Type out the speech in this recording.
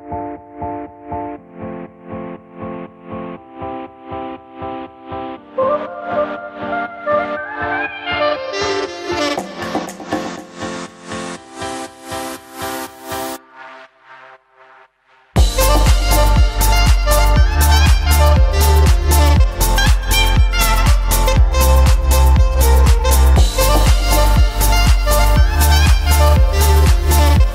(no speech)